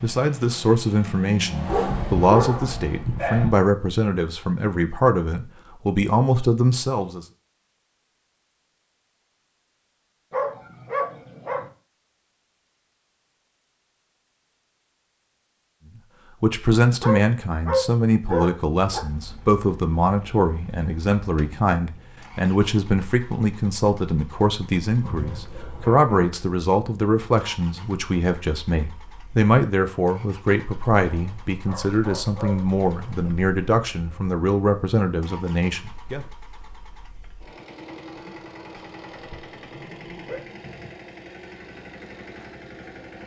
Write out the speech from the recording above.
Besides this source of information, the laws of the state, framed by representatives from every part of it, will be almost of themselves as which presents to mankind so many political lessons, both of the monitory and exemplary kind, and which has been frequently consulted in the course of these inquiries, corroborates the result of the reflections which we have just made. They might, therefore, with great propriety, be considered as something more than a mere deduction from the real representatives of the nation. Yet,